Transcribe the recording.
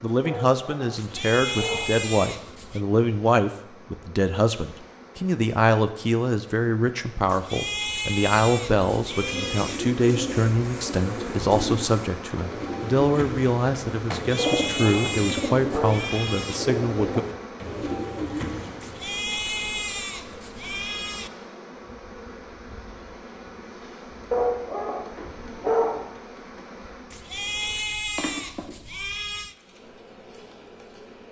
The living husband is interred with the dead wife, and the living wife with the dead husband. The king of the Isle of Kela is very rich and powerful, and the Isle of Bells, which is about 2 days' journey in extent, is also subject to him. The Delaware realized that if his guess was true, it was quite probable that the signal would go.